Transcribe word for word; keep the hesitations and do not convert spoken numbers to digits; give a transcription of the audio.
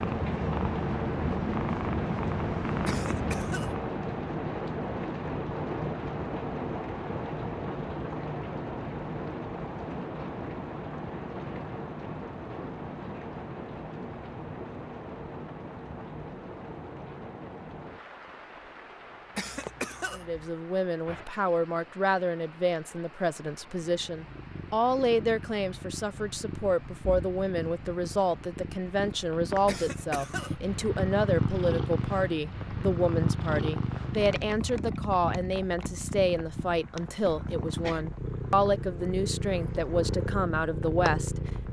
Of women with power marked rather in advance in the president's position. All laid their claims for suffrage support before the women, with the result that the convention resolved itself into another political party, the Woman's Party. They had answered the call, and they meant to stay in the fight until it was won. Symbolic of the new strength that was to come out of the West,